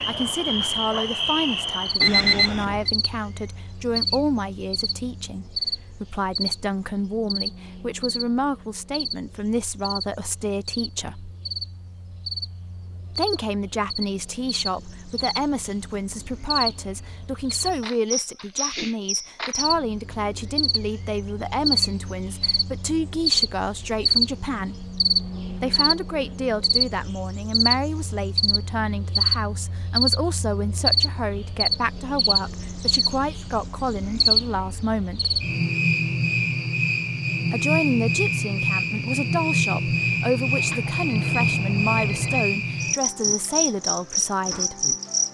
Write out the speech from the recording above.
I consider Miss Harlow the finest type of young woman I have encountered during all my years of teaching, replied Miss Duncan warmly, which was a remarkable statement from this rather austere teacher. Then came the Japanese tea shop, with the Emerson twins as proprietors, looking so realistically Japanese that Arlene declared she didn't believe they were the Emerson twins, but 2 geisha girls straight from Japan. They found a great deal to do that morning, and Mary was late in returning to the house, and was also in such a hurry to get back to her work that she quite forgot Colin until the last moment. Adjoining the gypsy encampment was a doll shop, over which the cunning freshman Myra Stone, dressed as a sailor doll, presided.